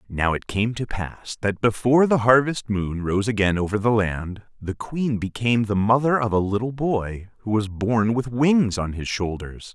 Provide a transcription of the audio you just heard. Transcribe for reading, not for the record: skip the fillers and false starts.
Now it came to pass that before the harvest moon rose again over the land, the queen became the mother of a little boy who was born with wings on his shoulders.